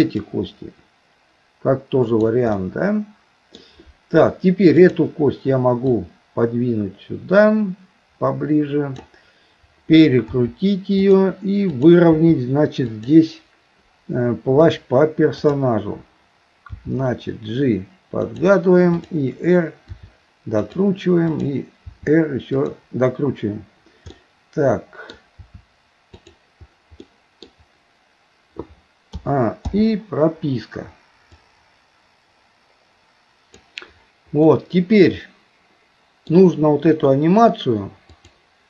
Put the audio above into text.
эти кости. Как тоже вариант, да? Так, теперь эту кость я могу подвинуть сюда, поближе. Перекрутить ее и выровнять, значит, здесь плащ по персонажу. Значит, G подгадываем и R докручиваем и R еще докручиваем. Так. И прописка. Вот, теперь нужно вот эту анимацию